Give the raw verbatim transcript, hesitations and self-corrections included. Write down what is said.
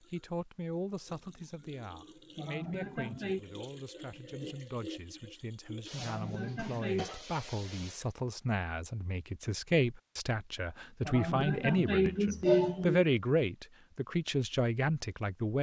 He taught me all the subtleties of the hour. He made me acquainted with all the stratagems and dodges which the intelligent animal employs to baffle these subtle snares and make its escape. Stature that we find any religion. The very great, the creatures gigantic like the whale,